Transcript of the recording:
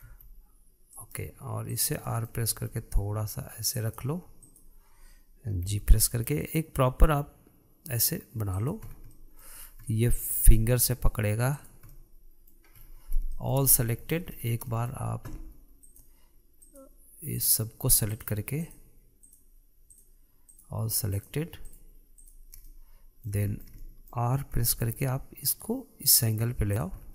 Okay, और इसे R press करके थोड़ा सा ऐसे रख लो, G प्रेस करके एक प्रॉपर आप ऐसे बना लो, ये फिंगर से पकड़ेगा। ऑल सेलेक्टेड, एक बार आप इस सबको सेलेक्ट करके all selected, then R press करके आप इसको इस एंगल पे ले आओ।